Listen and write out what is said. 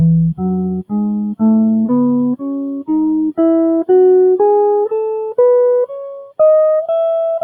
(no speech)